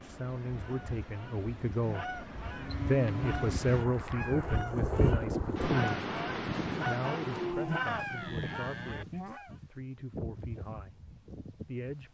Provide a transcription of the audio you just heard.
Soundings were taken a week ago. Then it was several feet open with thin ice between. Now it is pressed back into a sharp ridge 3 to 4 feet high. The edge